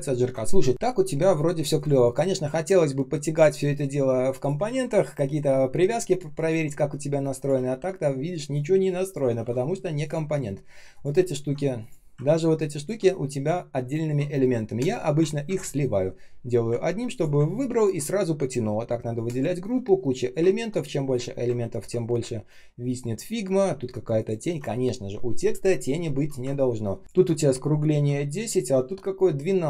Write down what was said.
Джерка, слушай, так у тебя вроде все клево. Конечно, хотелось бы потягать все это дело в компонентах, какие-то привязки проверить, как у тебя настроены, а так-то, видишь, ничего не настроено, потому что не компонент. Вот эти штуки, даже вот эти штуки у тебя отдельными элементами. Я обычно их сливаю. Делаю одним, чтобы выбрал и сразу потянул. А так надо выделять группу, куча элементов. Чем больше элементов, тем больше виснет фигма. Тут какая-то тень. Конечно же, у текста тени быть не должно. Тут у тебя скругление 10, а тут какое 12.